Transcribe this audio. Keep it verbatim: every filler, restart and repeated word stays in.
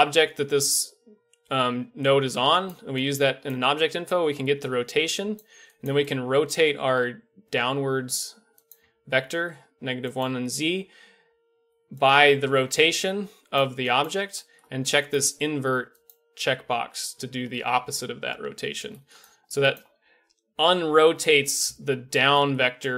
object that this um, node is on, and we use that in an object info, we can get the rotation, and then we can rotate our downwards vector, negative one and z, by the rotation of the object, and check this invert checkbox to do the opposite of that rotation. So that unrotates the down vector